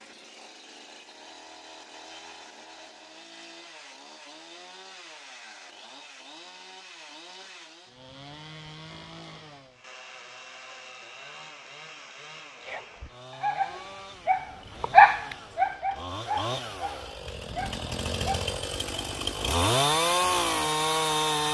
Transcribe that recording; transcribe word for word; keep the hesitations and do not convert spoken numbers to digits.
(no speech)